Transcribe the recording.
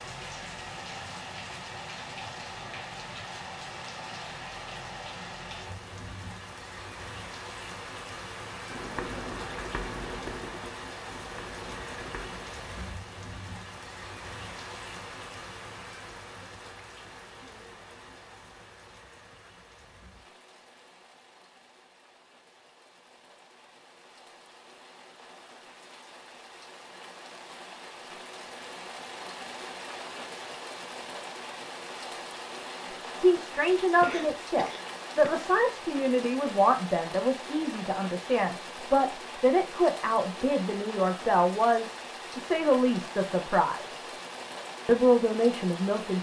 Seems strange enough in itself that the science community would want Ben that was easy to understand, but that it could outbid the New York Bell was, to say the least, a surprise. Liberal donation of milk and